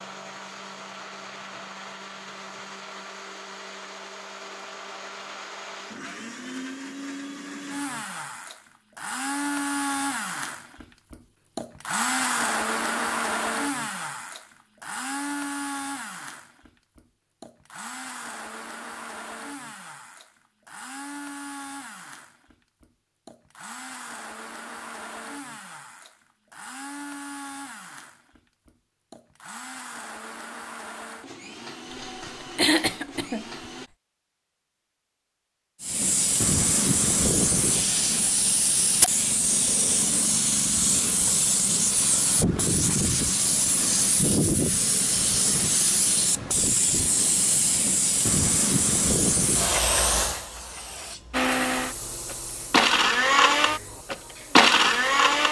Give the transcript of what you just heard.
(no speech)